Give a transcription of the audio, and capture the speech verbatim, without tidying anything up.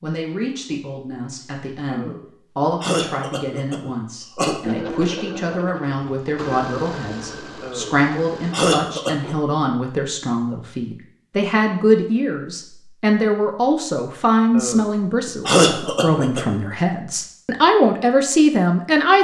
When they reached the old nest at the end, all of them tried to get in at once, and they pushed each other around with their broad little heads, scrambled and clutched and held on with their strong little feet. They had good ears, and there were also fine-smelling bristles growing from their heads. I won't ever see them, and I